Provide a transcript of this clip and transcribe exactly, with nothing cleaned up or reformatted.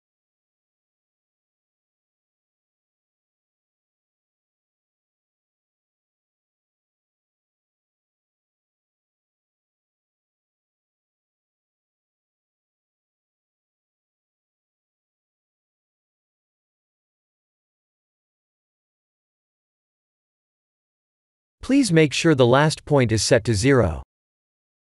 Please make sure the last point is set to zero.